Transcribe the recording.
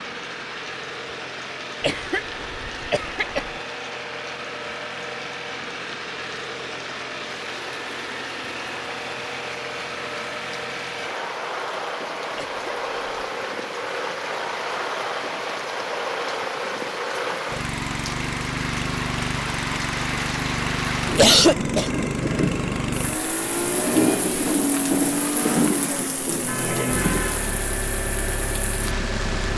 (no speech)